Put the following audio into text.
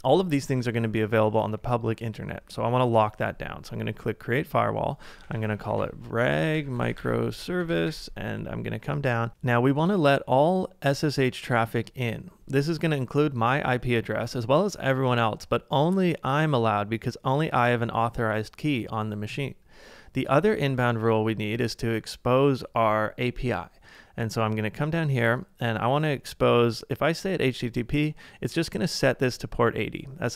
all of these things are going to be available on the public internet. So I want to lock that down. So I'm going to click Create Firewall. I'm going to call it Reg Microservice, and I'm going to come down. Now we want to let all SSH traffic in. This is going to include my IP address as well as everyone else, but only I'm allowed because only I have an authorized key on the machine. The other inbound rule we need is to expose our API. And so I'm going to come down here and I want to expose, if I say at HTTP, it's just going to set this to port 80. That's